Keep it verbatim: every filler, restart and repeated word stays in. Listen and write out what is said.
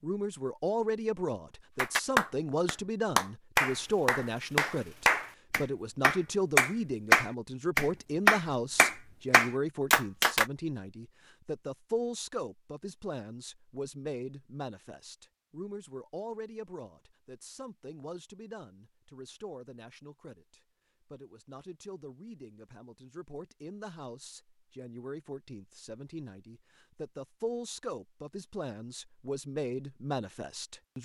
Rumors were already abroad that something was to be done to restore the national credit. But it was not until the reading of Hamilton's report in the House, January fourteenth, seventeen ninety, that the full scope of his plans was made manifest. Rumors were already abroad that something was to be done to restore the national credit. But it was not until the reading of Hamilton's report in the House, January fourteenth, seventeen ninety, that the full scope of his plans was made manifest.